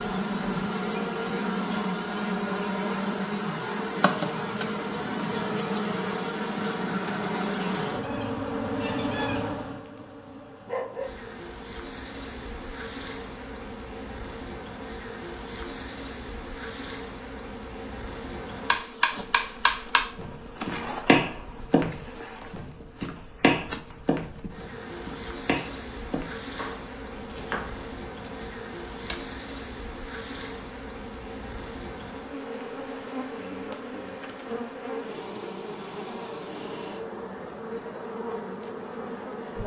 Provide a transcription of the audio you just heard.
(no speech)